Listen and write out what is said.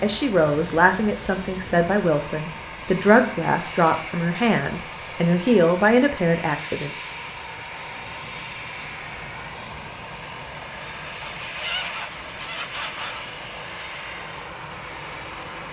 As she rose, laughing at something said by Wilson, the drug glass dropped from her hand, and her heel by an apparent accident.